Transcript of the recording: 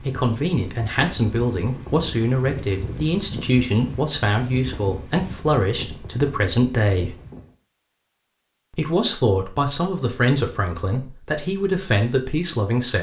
A convenient and handsome building was soon erected. The institution was found useful, and flourished to the present day. It was thought by some of the friends of Franklin that he would offend the peace-loving set